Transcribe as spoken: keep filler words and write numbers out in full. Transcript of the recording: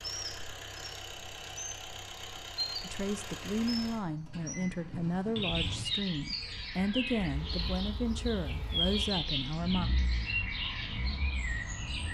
Traced the gleaming line where it entered another large stream, and again the Buenaventura rose up in our mind.